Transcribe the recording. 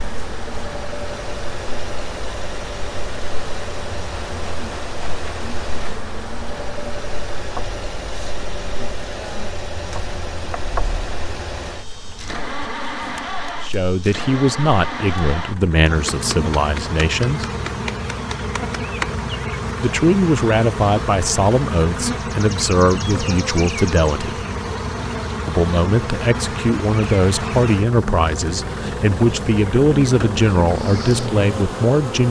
Show that he was not ignorant of the manners of civilized nations. The treaty was ratified by solemn oaths and observed with mutual fidelity. A moment to execute one of those hardy enterprises in which the abilities of a general are displayed with more genuine